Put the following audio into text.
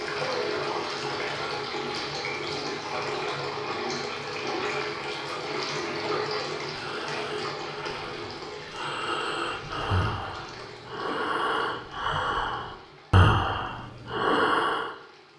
(no speech)